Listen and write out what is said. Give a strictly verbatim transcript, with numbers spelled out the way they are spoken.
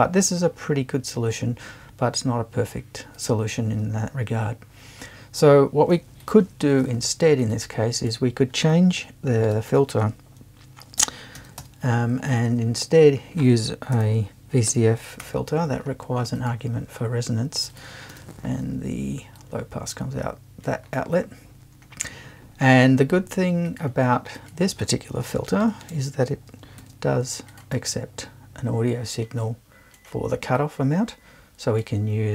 But this is a pretty good solution, but it's not a perfect solution in that regard. So what we could do instead in this case is we could change the filter um, and instead use a V C F filter that requires an argument for resonance, and the low pass comes out that outlet. And the good thing about this particular filter is that it does accept an audio signal for the cutoff amount, so we can use